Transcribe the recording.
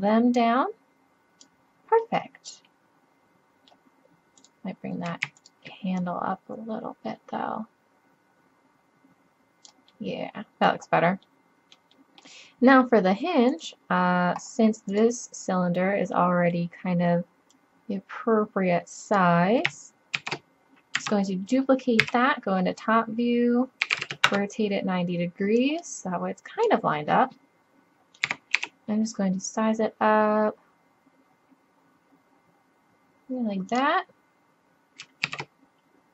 them down. Perfect. Might bring that handle up a little bit though. Yeah, that looks better. Now for the hinge, since this cylinder is already kind of the appropriate size, just going to duplicate that, go into top view, rotate it 90 degrees, so that way it's kind of lined up. I'm just going to size it up like that.